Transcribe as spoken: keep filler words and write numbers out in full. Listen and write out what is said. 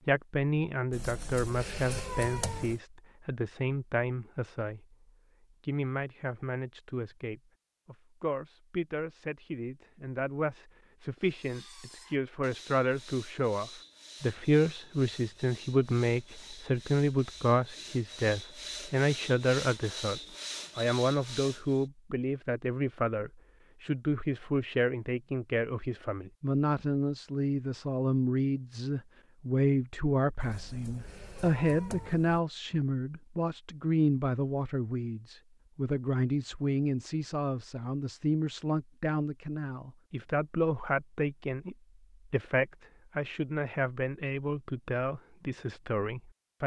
Jack Penny and the doctor must have been seized at the same time as I. Jimmy might have managed to escape. Of course, Peter said he did, and that was sufficient excuse for Strutter to show off. The fierce resistance he would make certainly would cause his death, and I shudder at the thought. I am one of those who believe that every father should do his full share in taking care of his family. Monotonously the solemn reeds waved to our passing. Ahead the canal shimmered, blotched green by the water weeds. With a grinding swing and seesaw of sound, the steamer slunk down the canal. If that blow had taken effect, I should not have been able to tell this story.